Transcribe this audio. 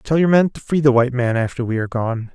Tell your men to free the white man after we are gone.